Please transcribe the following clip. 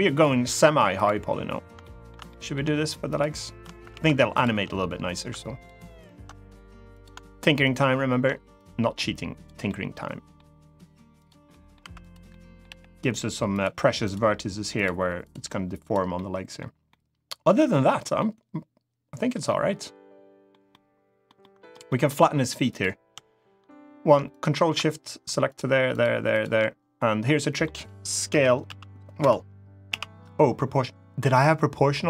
We are going semi-high poly now. Should we do this for the legs? I think they'll animate a little bit nicer, so. Tinkering time, remember? Not cheating, tinkering time. Gives us some precious vertices here where it's going to deform on the legs here. Other than that, I think it's all right. We can flatten his feet here. Control shift, select to there. And here's a trick. Scale. Well, proportion. Did I have proportional?